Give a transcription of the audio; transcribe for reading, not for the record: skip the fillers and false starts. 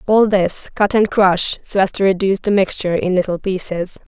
All this cut and crush so as to reduce the mixture in little pieces.